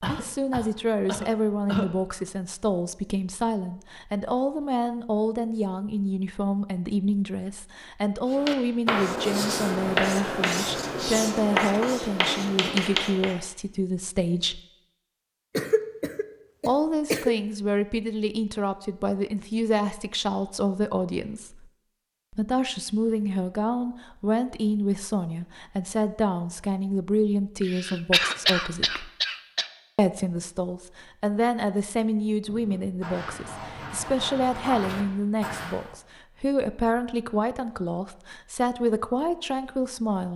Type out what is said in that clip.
As soon as it rose, everyone in the boxes and stalls became silent, and all the men, old and young, in uniform and evening dress, and all the women with gems on their bare flesh, turned their whole attention with eager curiosity to the stage. All these things were repeatedly interrupted by the enthusiastic shouts of the audience. Natasha, smoothing her gown, went in with Sonia and sat down, scanning the brilliant tiers of boxes opposite. Heads in the stalls, and then at the semi-nude women in the boxes, especially at Helen in the next box, who, apparently quite unclothed, sat with a quiet, tranquil smile